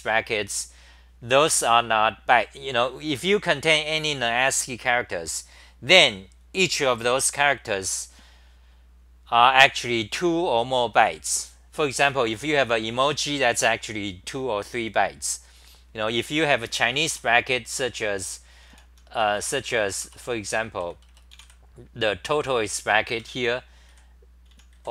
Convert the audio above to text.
brackets, those are not if you contain any non-ASCII characters, then each of those characters are actually 2 or more bytes. For example, if you have an emoji, that's actually 2 or 3 bytes. If you have a Chinese bracket such as for example the tortoise bracket here,